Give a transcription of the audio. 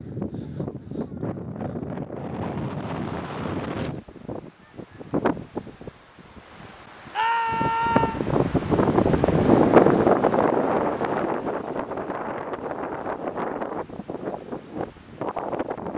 (no speech)